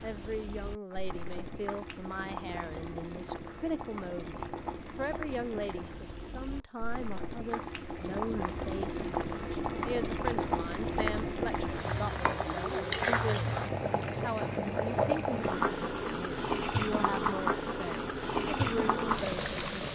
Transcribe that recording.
Every young lady may feel for my hair in this critical moment. For every young lady has at some time or other known the same. Here's a friend of mine, Sam Fletcher, however, you seem to be you will have more experience.